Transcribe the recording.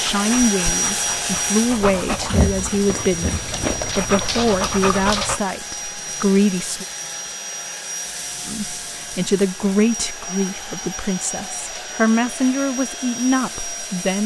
shining wings and flew away to do as he was bidden. But before he was out of sight, Greedy swam into the great grief of the princess. Her messenger was eaten up. Then